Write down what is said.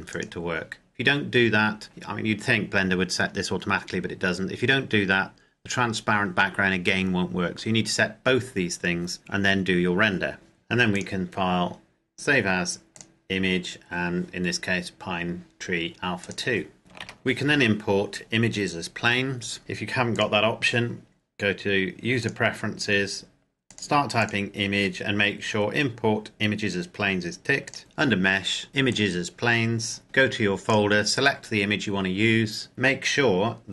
for it to work. If you don't do that, I mean, you'd think Blender would set this automatically, but it doesn't. If you don't do that, the transparent background again won't work. So you need to set both these things and then do your render. And then we can file, save as image, and in this case, Pine Tree Alpha 2. We can then import images as planes. If you haven't got that option, go to User Preferences, start typing image, and make sure Import Images as Planes is ticked. Under Mesh, Images as Planes, go to your folder, select the image you want to use, make sure